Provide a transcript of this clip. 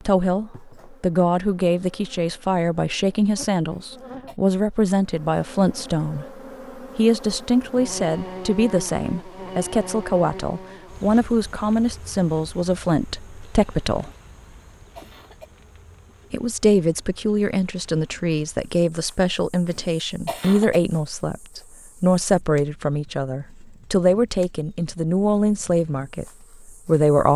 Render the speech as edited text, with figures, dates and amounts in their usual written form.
Tohil, the god who gave the Quiches fire by shaking his sandals, was represented by a flint stone. He is distinctly said to be the same as Quetzalcoatl, one of whose commonest symbols was a flint, Tecpitl. It was David's peculiar interest in the trees that gave the special invitation. Neither ate nor slept, nor separated from each other, till they were taken into the New Orleans slave market, where they were all